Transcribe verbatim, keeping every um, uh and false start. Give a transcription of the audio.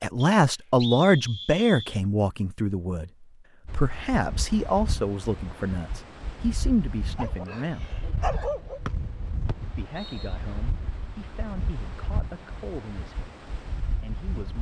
At last, a large bear came walking through the wood. Perhaps he also was looking for nuts. He seemed to be sniffing around. Before Hacky got home, he found he had caught a cold in his head, and he was